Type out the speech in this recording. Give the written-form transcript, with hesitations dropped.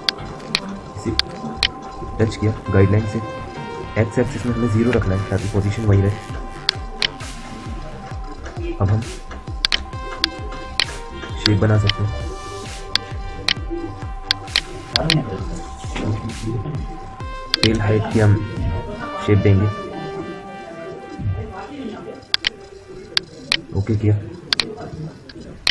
Touch किया guideline से, x axis में हमें 0 रखना है ताकि पोजीशन वही रहे। अब हम शेप बना सकते हैं। टेल हाइट की हम शेप देंगे। ओके किया।